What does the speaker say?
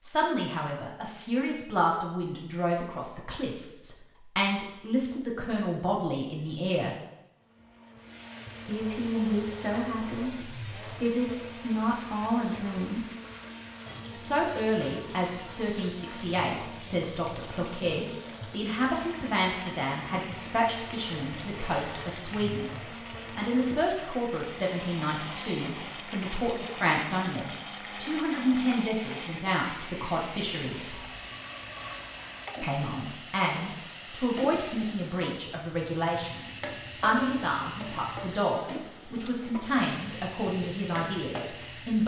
Suddenly, however, a furious blast of wind drove across the cliff and lifted the Colonel bodily in the air. Is he indeed so happy? Is it not all a dream? So early as 1368, says Dr. Cloquet, the inhabitants of Amsterdam had dispatched fishermen to the coast of Sweden, and in the first quarter of 1792, from the ports of France only, 210 vessels went out for the cod fisheries. Came on, and, to avoid committing a breach of the regulations, under his arm he tucked the dog, which was contained, according to his ideas, in